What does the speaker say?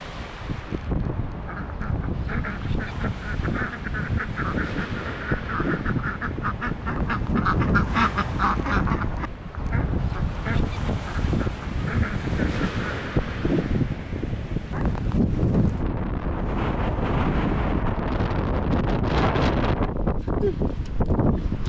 (no speech)